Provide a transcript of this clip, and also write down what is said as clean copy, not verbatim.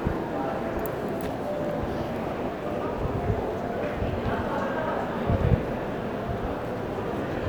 (no speech)